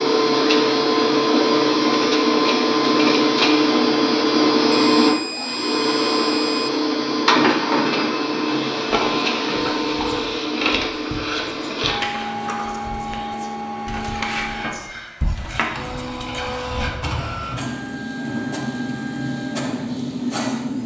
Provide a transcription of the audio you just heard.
(no speech)